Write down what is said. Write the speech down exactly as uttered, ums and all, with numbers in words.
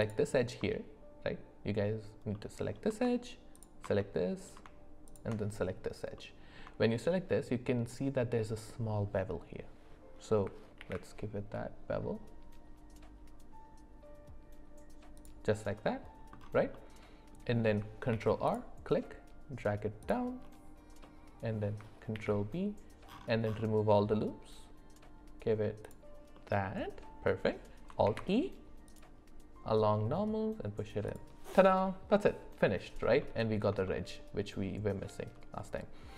select this edge here, right? You guys need to select this edge, select this, and then select this edge. When you select this, you can see that there's a small bevel here. So let's give it that bevel, just like that, right? And then Control R, click, drag it down, and then Control B, and then remove all the loops. Give it that, perfect. Alt E, along normals, and push it in. Ta-da! That's it, finished, right? And we got the ridge, which we were missing last time.